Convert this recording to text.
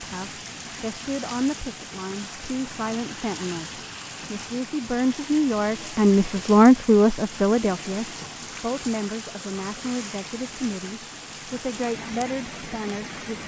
house, there stood on the picket line 2 silent sentinels, Miss Ruthie Burns of New York and Mrs. Lawrence Lewis of Philadelphia, both members of the National Executive Committee, with the great lettered banners which